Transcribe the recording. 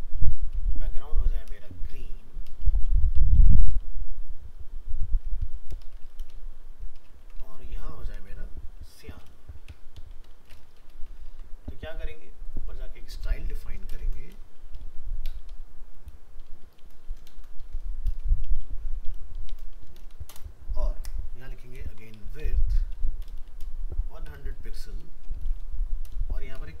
Background हो जाए मेरा ग्रीन, और यहाँ हो जाए मेरा सियान। तो क्या करेंगे, ऊपर जाके एक स्टाइल डिफाइन करेंगे, और यहाँ लिखेंगे अगेन विड्थ 100 पिक्सल, और यहाँ पर एक